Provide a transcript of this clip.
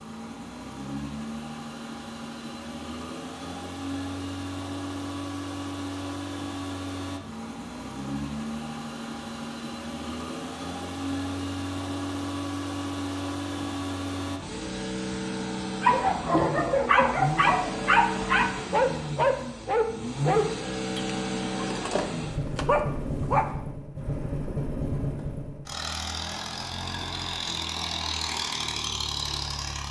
(no speech)